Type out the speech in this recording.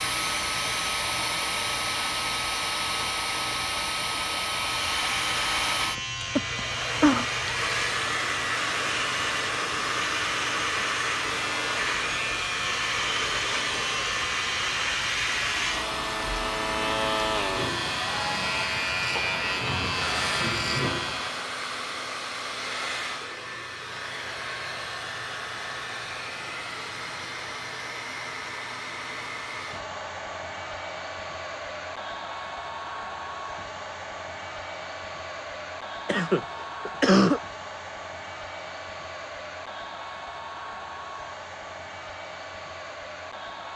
(no speech)